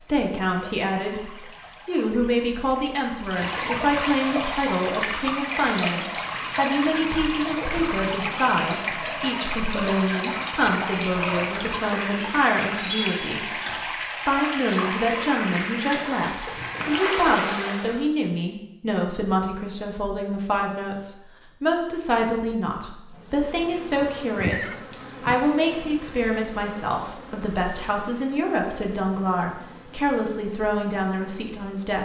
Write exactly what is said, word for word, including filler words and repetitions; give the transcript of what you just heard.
"Stay, Count," he added, "you who may be called the Emperor, if I claim the title of King of Finance, have you many pieces of paper of this size, each fifty million?" "Come," said Lothaire, with a tone of entire incredulity, "five million to that gentleman who just left, and he bowed to me as though he knew me." "No," said Monte Cristo, folding the five notes, "most decidedly not. The thing is so curious, I will make the experiment myself." "Of the best houses in Europe," said Danglars, carelessly throwing down the receipt on his desk.